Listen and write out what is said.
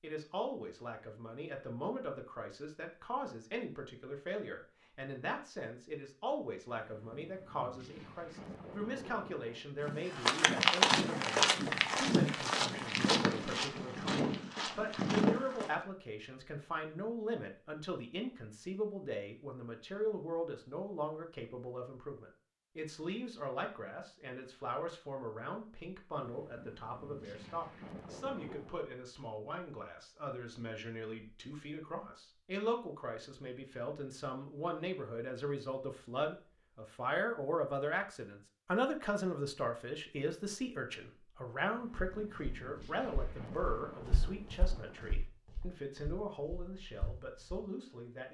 It is always lack of money at the moment of the crisis that causes any particular failure. And in that sense, it is always lack of money that causes a crisis. Through miscalculation, there may be too many consumption at a particular time, but durable applications can find no limit until the inconceivable day when the material world is no longer capable of improvement. Its leaves are like grass, and its flowers form a round pink bundle at the top of a bare stalk. Some you could put in a small wine glass, others measure nearly 2 feet across. A local crisis may be felt in some one neighborhood as a result of flood, of fire, or of other accidents. Another cousin of the starfish is the sea urchin, a round prickly creature rather like the burr of the sweet chestnut tree. It fits into a hole in the shell, but so loosely that